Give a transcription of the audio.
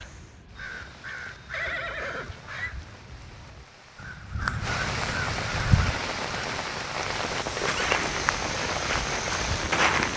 (no speech)